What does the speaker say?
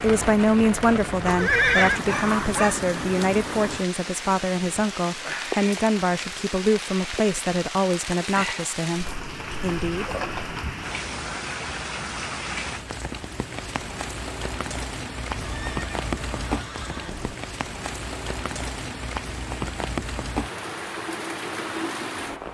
It was by no means wonderful, then, that after becoming possessor of the united fortunes of his father and his uncle, Henry Dunbar should keep aloof from a place that had always been obnoxious to him. Indeed.